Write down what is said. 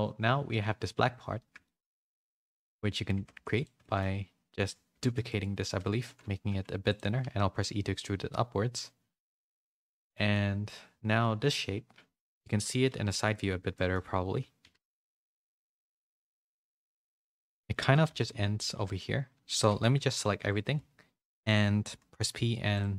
So now we have this black part, which you can create by just duplicating this, I believe, making it a bit thinner, and I'll press E to extrude it upwards. And now this shape, you can see it in a side view a bit better probably. It kind of just ends over here. So let me just select everything and press P and